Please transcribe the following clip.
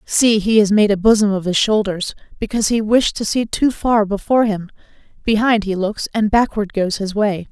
See, he has made a bosom of his shoulders, because he wished to see too far before him. Behind he looks, and backward goes his way.